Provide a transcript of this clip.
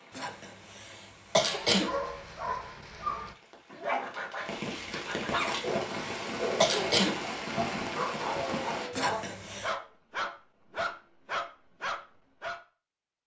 (no speech)